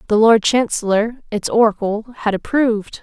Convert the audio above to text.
The Lord Chancellor, its oracle, had approved.